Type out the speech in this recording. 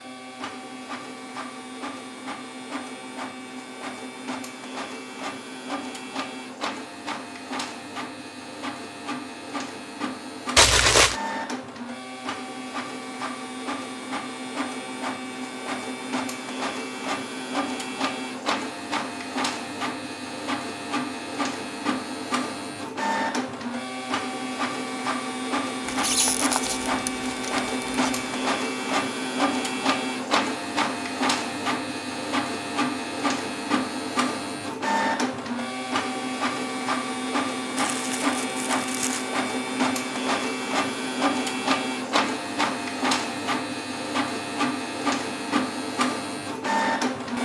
(no speech)